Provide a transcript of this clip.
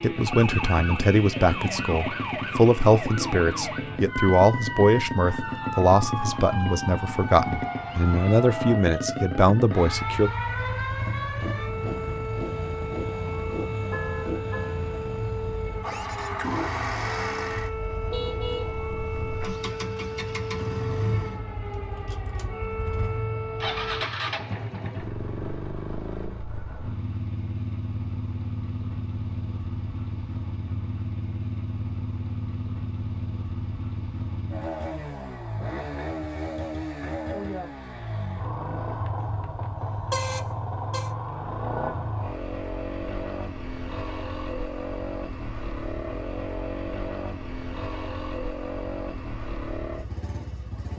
It was wintertime and Teddy was back at school, full of health and spirits, yet through all his boyish mirth, the loss of his button was never forgotten, and in another few minutes he had bound the boy securely.